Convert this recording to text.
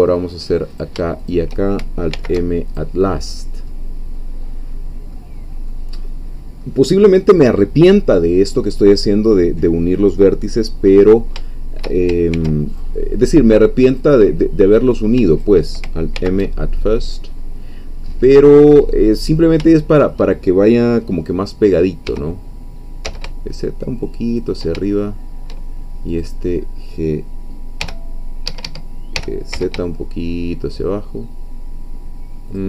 Ahora vamos a hacer acá y acá, Alt M at last. Posiblemente me arrepienta de esto que estoy haciendo de unir los vértices, pero es decir, me arrepienta de haberlos unido, pues Alt M at first, pero simplemente es para que vaya como que más pegadito, ¿no? Z un poquito hacia arriba y este G Z un poquito hacia abajo.